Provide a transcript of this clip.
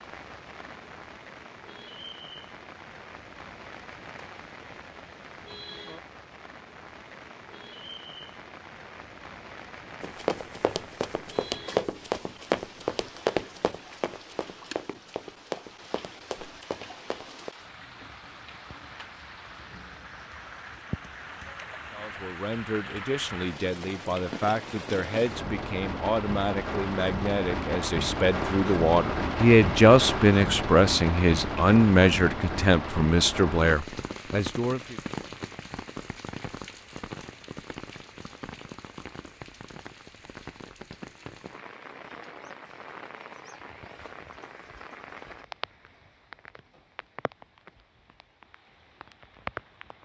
Were rendered additionally deadly by the fact that their heads became automatically magnetic as they sped through the water. He had just been expressing his unmeasured contempt for Mr. Blair. As Dorothy...